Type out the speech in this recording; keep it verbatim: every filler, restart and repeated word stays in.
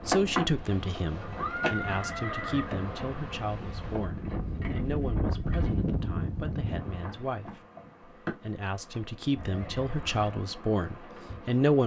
So she took them to him, and asked him to keep them till her child was born. And no one was present at the time but the headman's wife. And asked him to keep them till her child was born. And no one